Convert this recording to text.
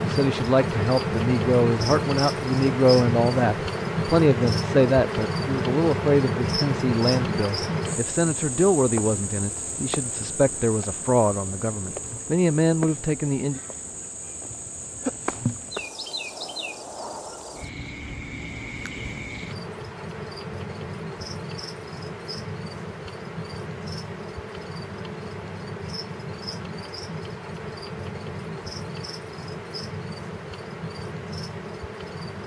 Said he should like to help the Negro. His heart went out to the Negro and all that. Plenty of them say that, but he was a little afraid of this Tennessee land bill. If Senator Dilworthy wasn't in it, he should suspect there was a fraud on the government. Many a man would have taken the